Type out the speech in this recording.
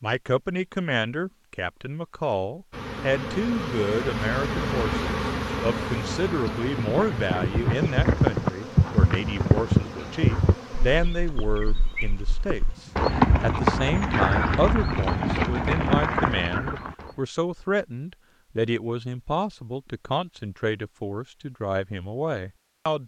My company commander, Captain McCall, had 2 good American horses of considerably more value in that country, where native horses were cheap, than they were in the States. At the same time, other points within my command were so threatened that it was impossible to concentrate a force to drive him away. How